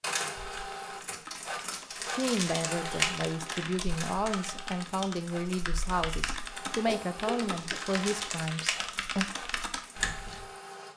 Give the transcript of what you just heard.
He invented by distributing alms and founding religious houses to make atonement for his crimes.